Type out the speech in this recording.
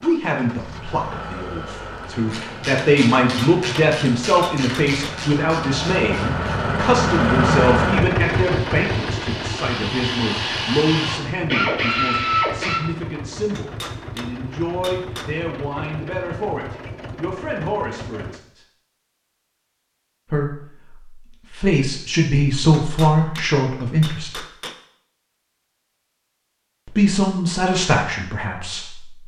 We haven't the pluck of the old foes, that they might look death himself in the face without dismay, accustomed themselves even at their banquets to the sight of his most loathsome handiwork, his most significant symbol, and enjoy their wine the better for it. Your friend Horace, for instance. Her face should be so far short of interest. Be some satisfaction, perhaps,